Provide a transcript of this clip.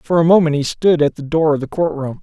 For a moment he stood at the door of the courtroom.